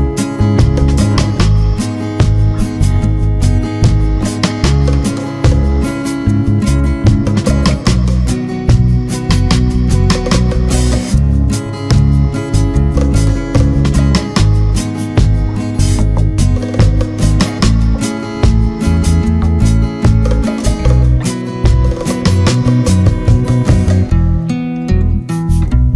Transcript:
(no speech)